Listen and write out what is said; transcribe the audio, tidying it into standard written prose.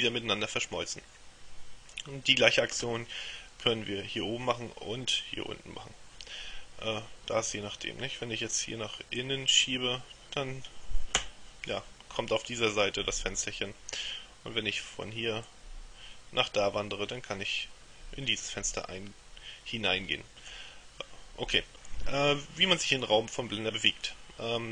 wieder miteinander verschmolzen. Und die gleiche Aktion können wir hier oben machen und hier unten machen. Das je nachdem, nicht? Wenn ich jetzt hier nach innen schiebe, dann ja, kommt auf dieser Seite das Fensterchen. Und wenn ich von hier nach da wandere, dann kann ich in dieses Fenster hineingehen. Okay, wie man sich in den Raum vom Blender bewegt.